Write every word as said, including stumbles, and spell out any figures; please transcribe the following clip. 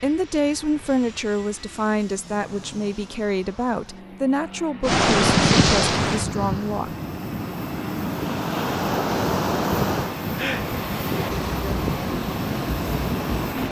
In the days when furniture was defined as that which may be carried about, the natural bookcase suggested the strong lock.